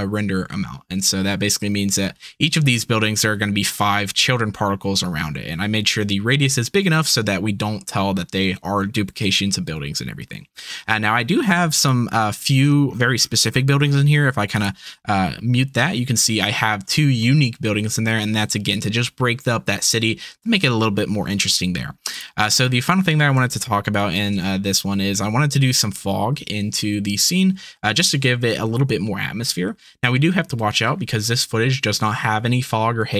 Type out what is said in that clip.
render amount. And so that basically means that each of these buildings are going to be 5 children particles around it. And I made sure the radius is big enough so that we don't tell that they are duplications of buildings and everything. Now I do have some few very specific buildings in here. If I kind of mute that, you can see I have 2 unique buildings in there. And that's again to just break up that city to make it a little bit more interesting there. So the final thing that I wanted to talk about in this one is I wanted to do some fog into the scene just to give it a little bit more atmosphere. Now we do have to watch out because this footage does not have any fog or haze